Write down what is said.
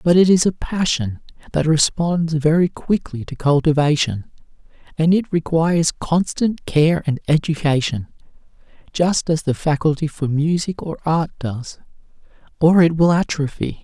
but it is a passion that responds very quickly to cultivation, and it requires constant care and education, just as the faculty for music or art does, or it will atrophy.